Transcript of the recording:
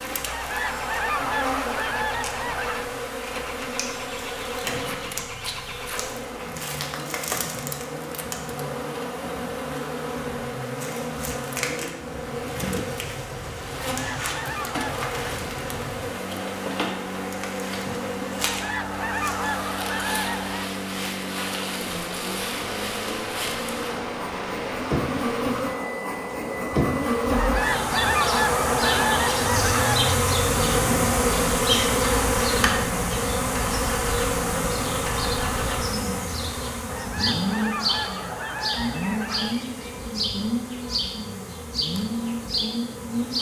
(no speech)